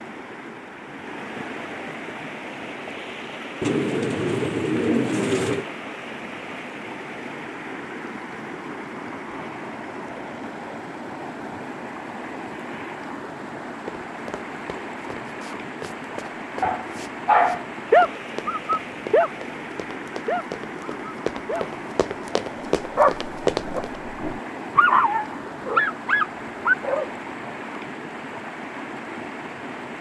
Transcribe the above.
(no speech)